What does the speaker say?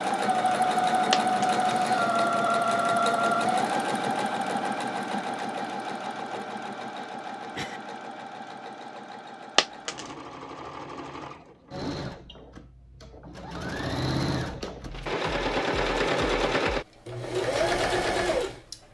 (no speech)